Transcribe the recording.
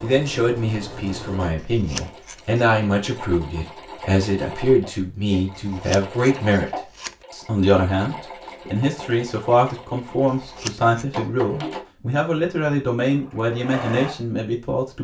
He then showed me his piece for my opinion, and I much approved it, as it appeared to me to have great merit. On the other hand, in history, so far as it conforms to scientific rule, we have a literary domain where the imagination may be thought to